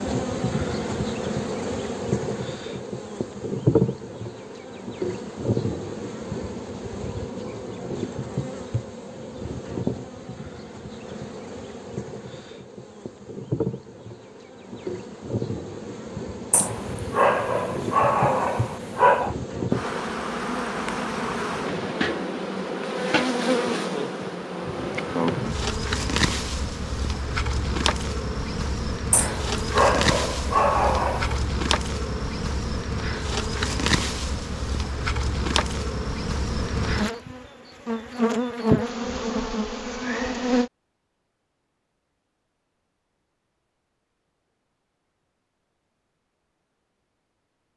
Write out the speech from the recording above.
(no speech)